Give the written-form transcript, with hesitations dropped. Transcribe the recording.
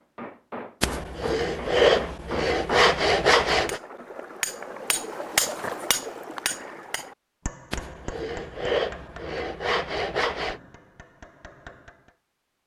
(no speech)